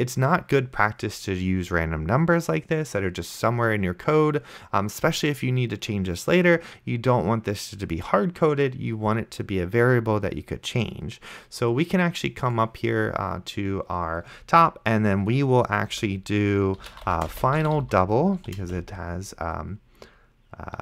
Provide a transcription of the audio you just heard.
It's not good practice to use random numbers like this that are just somewhere in your code, especially if you need to change this later. You don't want this to be hard-coded. You want it to be a variable that you could change. So we can actually come up here to our top, and then we will actually do final double, because it has